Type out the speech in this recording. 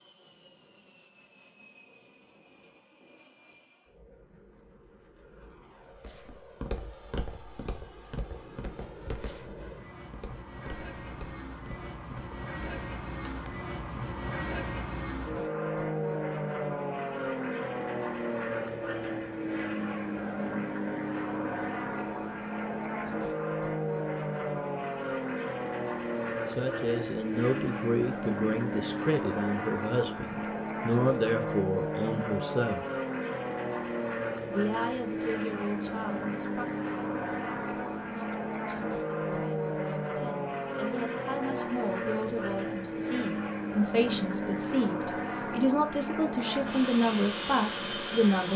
such as in no degree to bring discredit on her husband, nor therefore on herself. The eye of a 2-year-old child is practically as perfect an optical instrument as the eye of a boy of 10, and yet how much more the older boy seems to see. Sensations perceived. It is not difficult to shift from the number of pats to the number